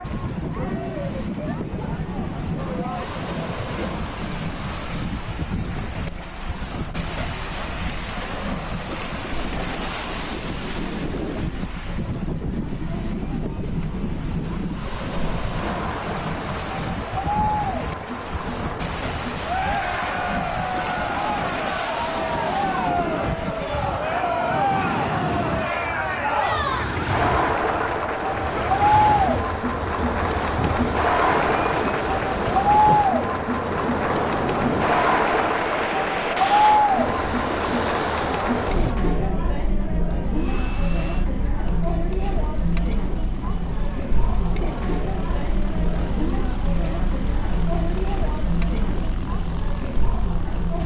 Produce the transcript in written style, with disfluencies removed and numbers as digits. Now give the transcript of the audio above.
(no speech)